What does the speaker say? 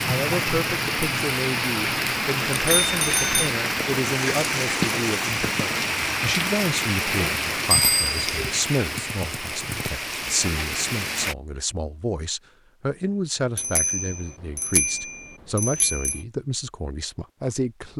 However perfect the picture may be, in comparison with the painter, it is in the utmost degree of imperfection. She glanced from the painter to the fireplace with a smooth, northwestern face. Singing a smoke song in a small voice, her inward satisfaction evidently increased. So much so, indeed, that Mrs. Cornby smiled. As a